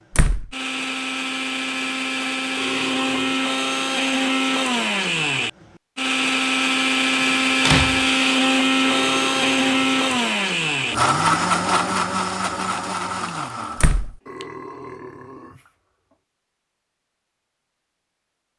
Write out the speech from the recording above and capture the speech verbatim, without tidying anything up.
(no speech)